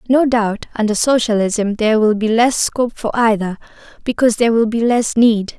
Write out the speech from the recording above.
No doubt, under socialism there will be less scope for either, because there will be less need.